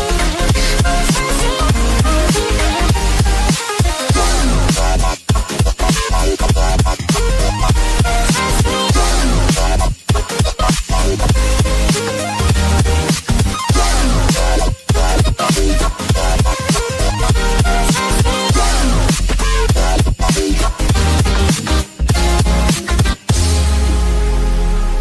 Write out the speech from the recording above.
(no speech)